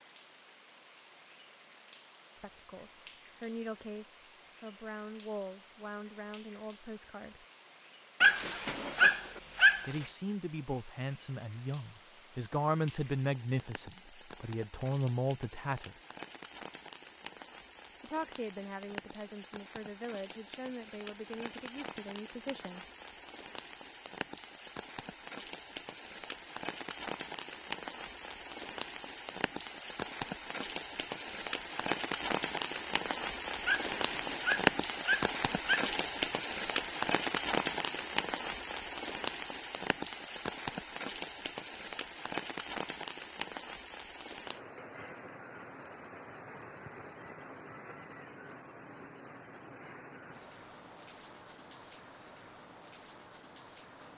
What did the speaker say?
spectacles, her needle case, a brown wool wound round an old postcard. Yet he seemed to be both handsome and young. His garments had been magnificent, but he had torn them all to tatters. The talks he had been having with the peasants in the further village had shown that they were beginning to get used to their new position.